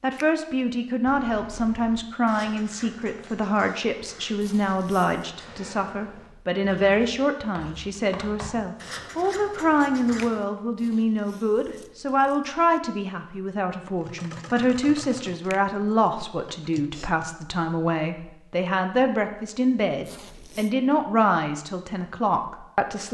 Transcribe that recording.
At first Beauty could not help sometimes crying in secret for the hardships she was now obliged to suffer. But in a very short time she said to herself, "All the crying in the world will do me no good, so I will try to be happy without a fortune." But her two sisters were at a loss what to do to pass the time away. They had their breakfast in bed, and did not rise till 10 o'clock. Got to sleep